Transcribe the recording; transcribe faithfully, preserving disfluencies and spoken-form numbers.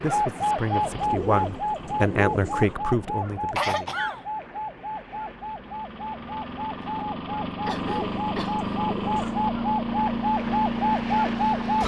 This was the spring of sixty-one, and Antler Creek proved only the beginning.